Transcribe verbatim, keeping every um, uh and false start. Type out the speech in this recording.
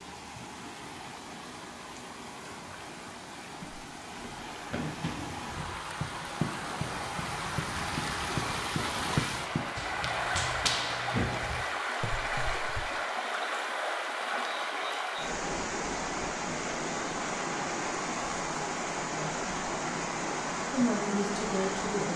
Now we need to go to the